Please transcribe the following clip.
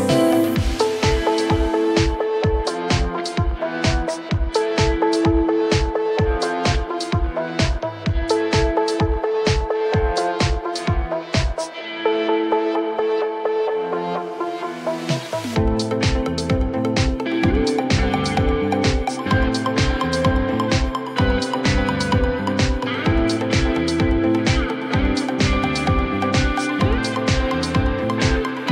(no speech)